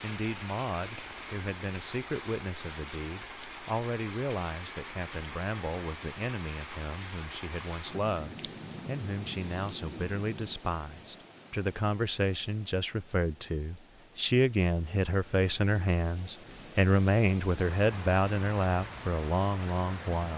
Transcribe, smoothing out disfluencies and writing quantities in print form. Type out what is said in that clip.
Indeed, Maud, who had been a secret witness of the deed, already realized that Captain Bramble was the enemy of him whom she had once loved, and whom she now so bitterly despised. After the conversation just referred to, she again hid her face in her hands, and remained with her head bowed in her lap for a long, long while.